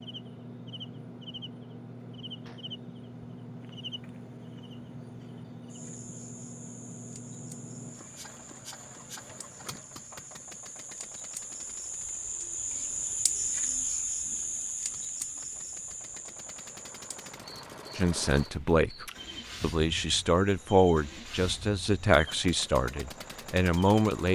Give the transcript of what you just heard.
And sent to Blake. The she started forward just as the taxi started, and a moment later